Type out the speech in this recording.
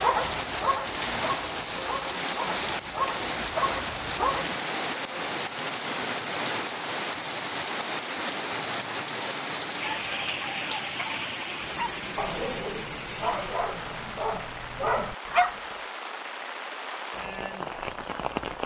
(no speech)